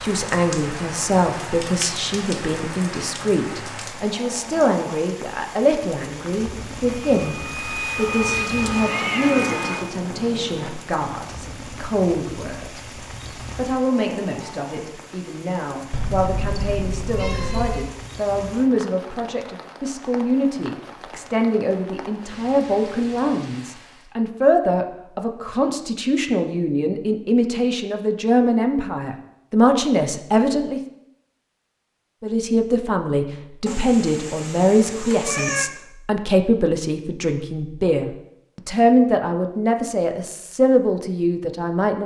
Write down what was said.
She was angry with herself because she had been indiscreet, and she was still angry, a little angry, with him, because he had yielded to the temptation of God's cold word. But I will make the most of it, even now, while the campaign is still undecided. There are rumours of a project of fiscal unity extending over the entire Balkan lands, and further, of a constitutional union in imitation of the German Empire. The Marchioness evidently the ability of the family depended on Mary's quiescence and capability for drinking beer. Determined that I would never say a syllable to you that I might not